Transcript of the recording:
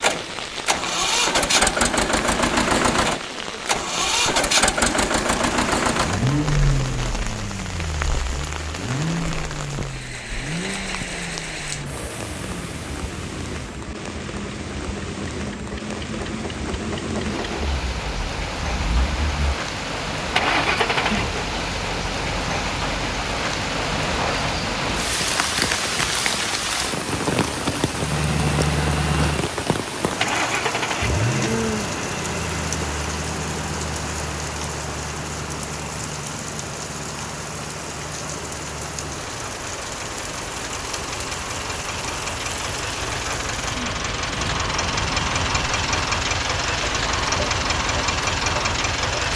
(no speech)